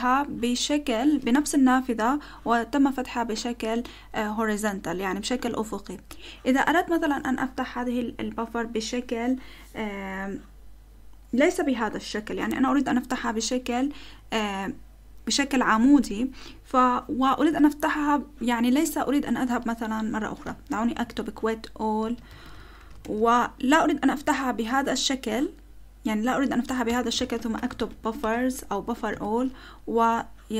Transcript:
بشكل بنفس النافذة وتم فتحها بشكل horizontal يعني بشكل أفقي. إذا أردت مثلا أن أفتح هذه البفر بشكل ليس بهذا الشكل، يعني أنا أريد أن أفتحها بشكل عمودي وأريد أن أفتحها يعني ليس أريد أن أذهب مثلا مرة أخرى، دعوني أكتب quit all ولا أريد أن أفتحها بهذا الشكل، يعني لا أريد أن أفتحها بهذا الشكل ثم أكتب buffers أو buffer all